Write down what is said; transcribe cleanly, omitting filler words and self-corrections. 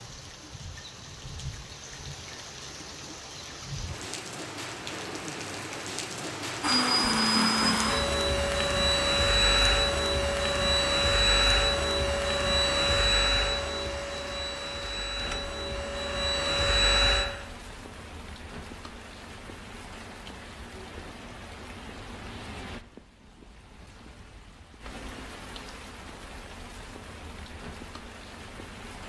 (no speech)